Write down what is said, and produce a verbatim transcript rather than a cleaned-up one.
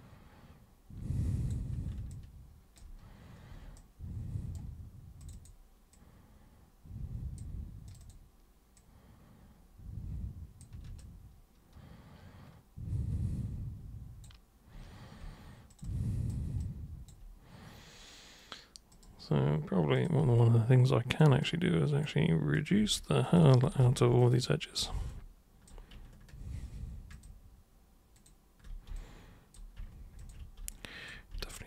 So probably one of the things I can actually do is actually reduce the hell out of all these edges. Definitely